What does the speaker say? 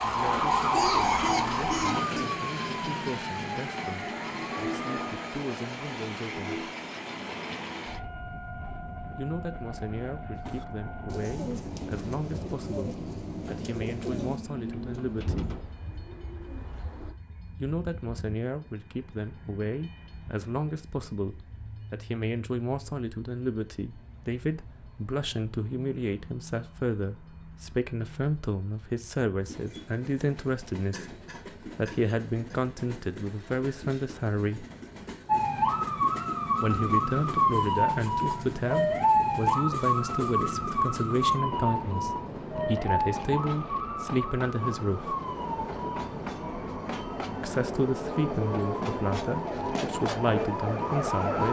1986 tarihinde sağlık sektörü ciddi soruşturma baş döndü ve suit ciddi uzun yıl boyunca uzadı. You know that Monseigneur will keep them away as long as possible, that he may enjoy more solitude and liberty. You know that Monseigneur will keep them away as long as possible, that he may enjoy more solitude and liberty. David, blushing to humiliate himself further, spake in a firm tone of his services and disinterestedness, that he had been contented with a very slender salary. When he returned to Florida and Tooth Hotel was used by Mr. Willis with consideration and kindness, eating at his table, sleeping under his roof. Access to the sleeping room of the planter, which was lighted on the inside by